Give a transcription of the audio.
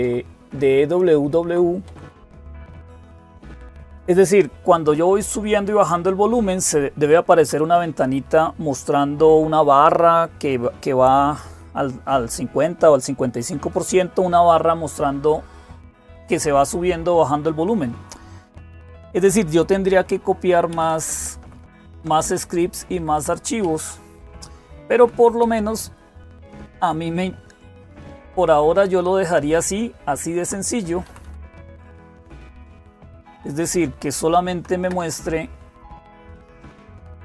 de EWW. Es decir, cuando yo voy subiendo y bajando el volumen, se debe aparecer una ventanita mostrando una barra que va al 50 o al 55%, una barra mostrando que se va subiendo o bajando el volumen. Es decir, yo tendría que copiar más scripts y más archivos, pero por lo menos a mí por ahora yo lo dejaría así de sencillo. Es decir, que solamente me muestre